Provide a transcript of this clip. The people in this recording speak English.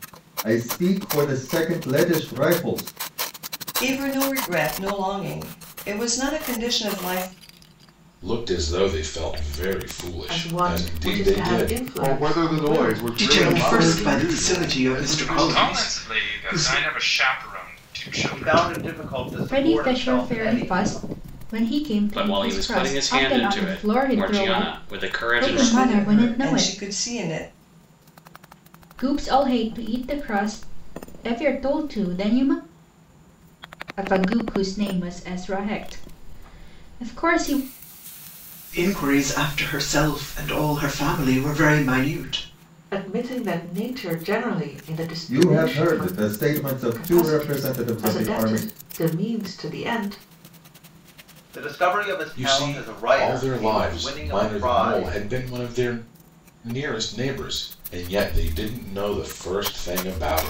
I speak for the 2nd Lettish Rifles. Gave her no regret, no longing. It was not a condition of life. Looked as though they felt very foolish, as indeed they did. Or whether the noise was detained first by the facility of Mr. Collins. I never chaperoned 2 children. Found it difficult to Freddy Fisher fairly fussed when he came to but while he was putting his hand into it, Morgiana, with the courage and his mother wouldn't know it. She could see in it. Goops all hate to eat the crust. If you're told to, then you must. Of a goop whose name was Ezra Hecht. Of course he... Inquiries after herself and all her family were very minute. Admitting that nature generally in the distribution... You have heard the statements of 2 representatives of the army. The means to the end. The discovery of his talent as a writer, all their lives, Miner the Mole had been one of their nearest neighbors, and yet they didn't know the first thing about